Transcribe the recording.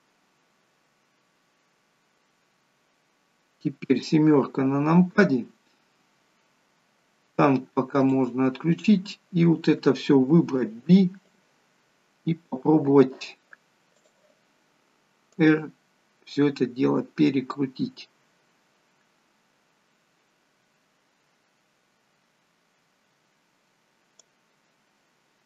Теперь 7 на нампаде. Танк пока можно отключить. И вот это все выбрать B. И попробовать R. Все это дело перекрутить.